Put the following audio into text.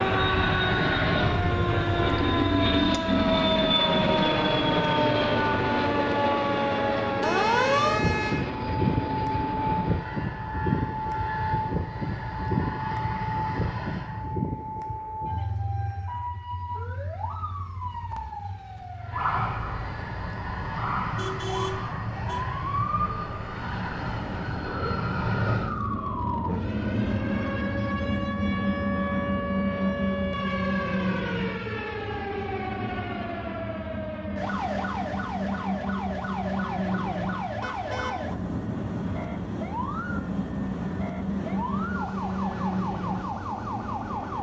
(no speech)